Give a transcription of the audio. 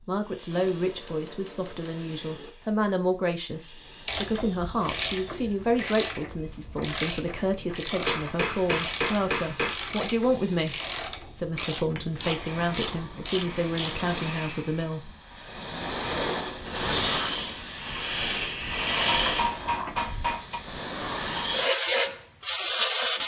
Margaret's low, rich voice was softer than usual, her manner more gracious, because in her heart she was feeling very grateful to Mrs. Thornton for the courteous attention of her call. "Well, sir, what do you want with me?" said Mr. Thornton, facing round at him as soon as they were in the counting-house of the mill.